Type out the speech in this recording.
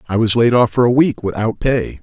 I was laid off for a week without pay.